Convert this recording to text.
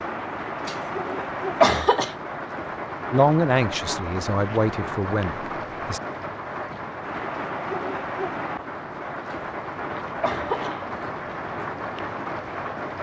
Long and anxiously as I'd waited for Wemmick,